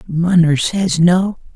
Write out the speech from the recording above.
Munner says no.